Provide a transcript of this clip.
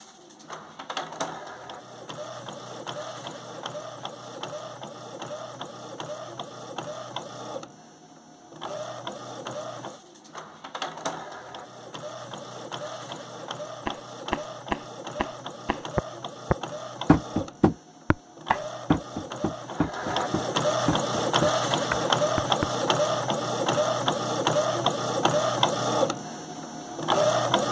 (no speech)